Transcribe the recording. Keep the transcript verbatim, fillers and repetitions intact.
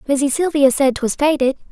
Missy Sylvia said 'twas faded.